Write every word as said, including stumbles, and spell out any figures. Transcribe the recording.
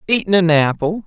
eaten an apple?